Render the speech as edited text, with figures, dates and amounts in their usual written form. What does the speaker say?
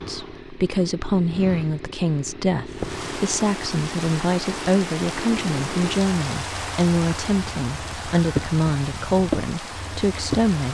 because upon hearing of the king's death, the Saxons had invited over their countrymen from Germany and were attempting, under the command of Colgrin, to exterminate